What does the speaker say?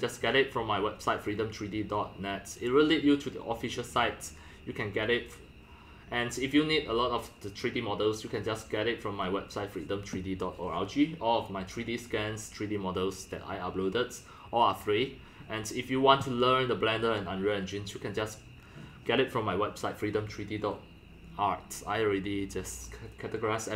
Just get it from my website, freedom3d.net. It will lead you to the official site. You can get it. And if you need a lot of the 3D models, you can just get it from my website, freedom3d.org. All of my 3D scans, 3D models that I uploaded, all are free. And if you want to learn the Blender and Unreal Engines, you can just get it from my website, freedom3d.art. I already just categorized